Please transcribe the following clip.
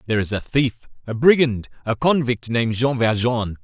There is a thief, a brigand, a convict named Jean Valjean